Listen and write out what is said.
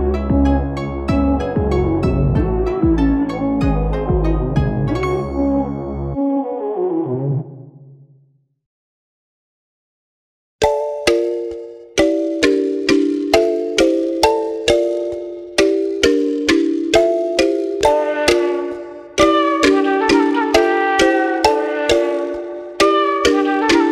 (no speech)